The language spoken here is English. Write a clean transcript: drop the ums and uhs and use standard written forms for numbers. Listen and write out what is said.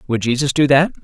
Would Jesus do that?